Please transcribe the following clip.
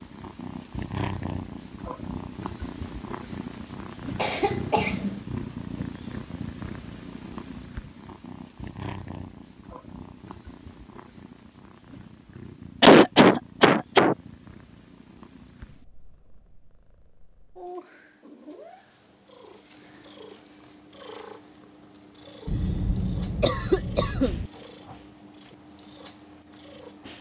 (no speech)